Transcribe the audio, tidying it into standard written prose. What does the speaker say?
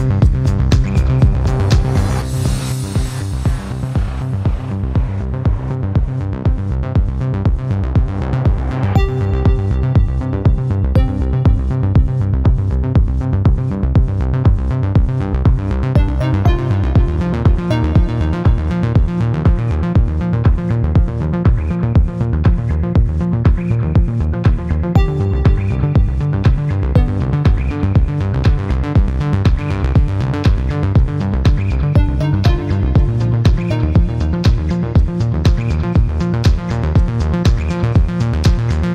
(no speech)